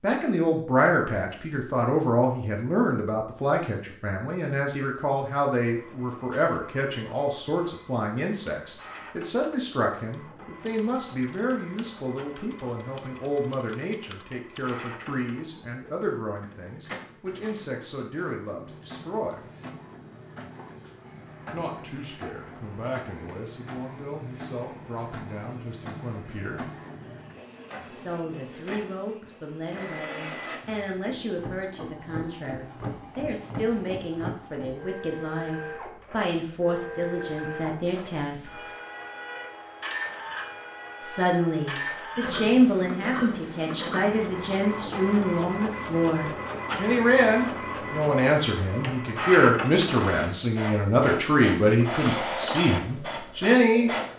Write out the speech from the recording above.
Back in the old briar patch, Peter thought over all he had learned about the flycatcher family, and as he recalled how they were forever catching all sorts of flying insects, it suddenly struck him that they must be very useful little people in helping Old Mother Nature take care of her trees and other growing things, which insects so dearly love to destroy. "Not too scared to come back anyway," said Longbill himself, dropping down just in front of Peter. So the three rogues were led away, and unless you have heard to the contrary, they are still making up for their wicked lives by enforced diligence at their tasks. Suddenly, the Chamberlain happened to catch sight of the gems strewn along the floor. "Jenny Wren!" No one answered him. He could hear Mr. Wren singing in another tree, but he couldn't see him. "Jenny!